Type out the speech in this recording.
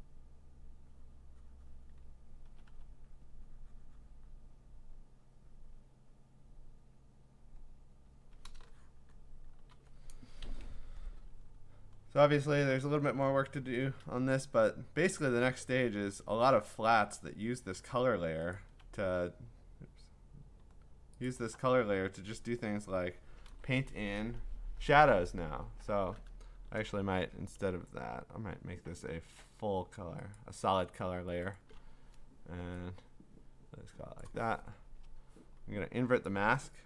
So obviously there's a little bit more work to do on this, but basically the next stage is a lot of flats that use this color layer to just do things like paint in shadows now. So I actually might, instead of that, I might make this a full color, a solid color layer, and let's call it like that. I'm going to invert the mask